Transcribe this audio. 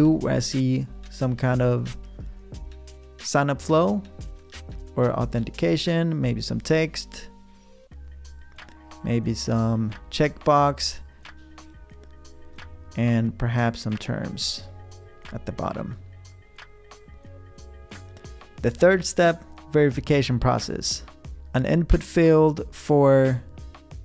where I see some kind of sign up flow or authentication, maybe some text, maybe some checkbox, and perhaps some terms at the bottom. The third step, verification process. An input field for